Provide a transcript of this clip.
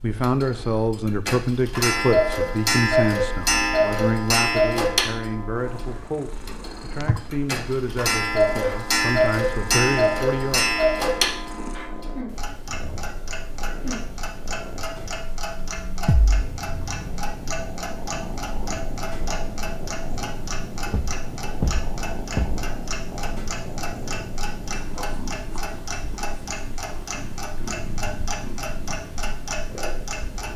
We found ourselves under perpendicular cliffs of beacon sandstone, weathering rapidly and carrying veritable coal. The track seemed as good as ever so far, sometimes for 30 or 40 yards.